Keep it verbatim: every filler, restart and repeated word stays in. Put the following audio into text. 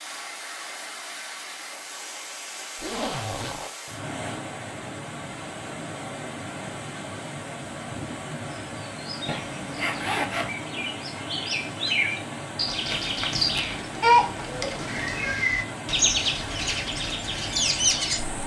(no speech)